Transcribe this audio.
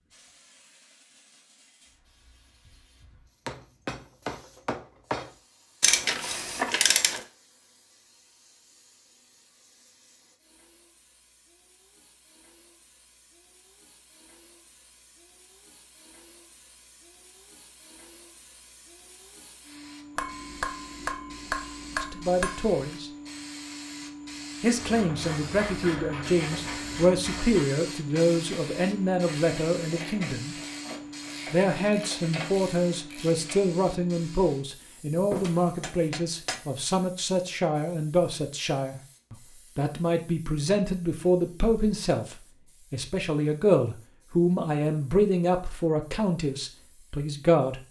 By the Tories. His claims on the gratitude of James were superior to those of any man of letter in the kingdom. Their heads and porters were still rotting on poles in all the marketplaces of Somersetshire and Dorsetshire, that might be presented before the Pope himself, especially a girl, whom I am breeding up for a countess, please God.